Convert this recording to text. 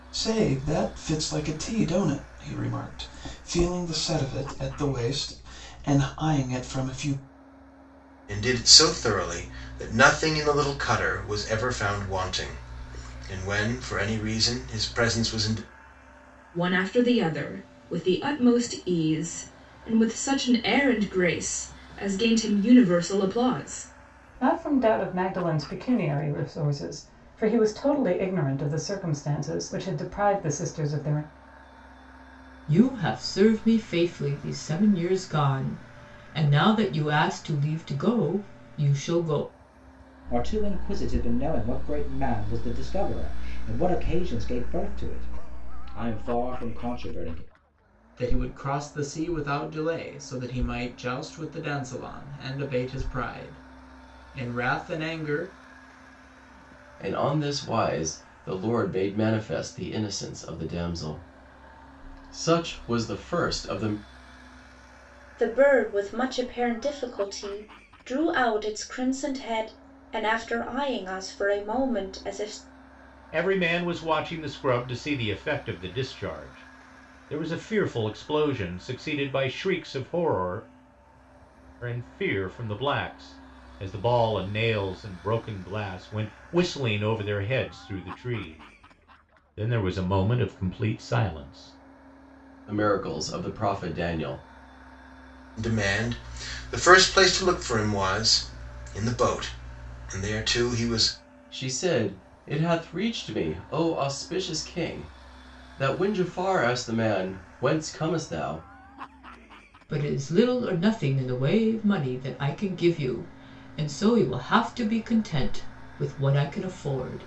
"Say, that fits like a T, don't it?" he remarked, feeling the set of it at the waist and eyeing it from a few and did it so thoroughly that nothing in the little cutter was ever found wanting. And when, for any reason, his presence was one after the other, with the utmost ease, and with such an air and grace as gained him universal applause. Not from doubt of Magdalen's pecuniary resources, for he was totally ignorant of the circumstances which had deprived the sisters of their... "You have served me faithfully these 7 years gone, and now that you ask to leave to go, you shall go." Are too inquisitive in knowing what great man was the discoverer, and what occasions gave birth to it. I am far from controverting it. That he would cross the sea without delay, so that he might joust with the Dansellon, and abate his pride. In wrath and anger. And on this wise the Lord made manifest the innocence of the damsel. Such was the first of them. The bird with much apparent difficulty drew out its crimsoned head, and after eyeing us for a moment as if... Every man was watching the scrub to see the effect of the discharge. There was a fearful explosion, succeeded by shrieks of horror and fear from the blacks, as the ball and nails and broken glass went whistling over their heads through the trees. Then there was a moment of complete silence. The miracles of the prophet Daniel. Demand. The first place to look for him was in the boat, and there too he was. She said, "It hath reached me, O auspicious king, that when Ja'afar asked the man, Whence comest thou? But it is little or nothing in the way of money that I can give you, and so you will have to be content with what I can afford."